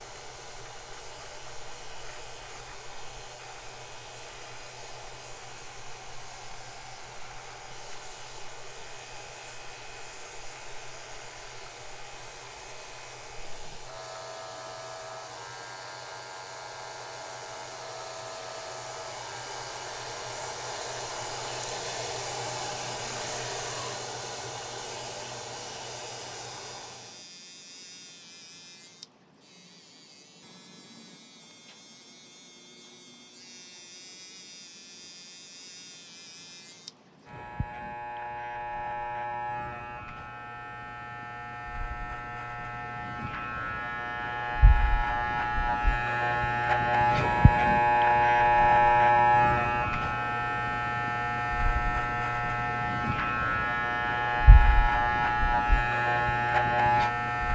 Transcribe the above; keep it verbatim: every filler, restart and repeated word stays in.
(no speech)